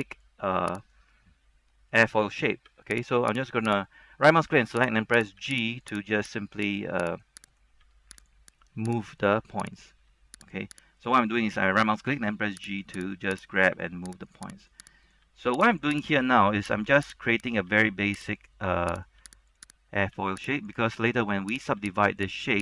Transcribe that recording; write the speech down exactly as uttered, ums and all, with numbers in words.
uh, airfoil shape. Okay, so I'm just gonna right mouse click and select and press G to just simply uh, move the points. Okay, so what I'm doing is I right mouse click and then press G to just grab and move the points. So what I'm doing here now is I'm just creating a very basic uh, airfoil shape, because later when we subdivide this shape,